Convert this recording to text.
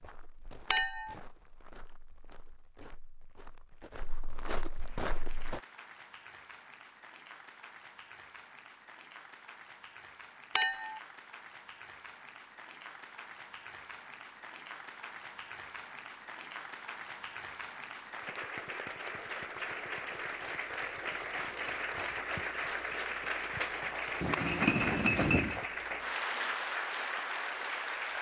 (no speech)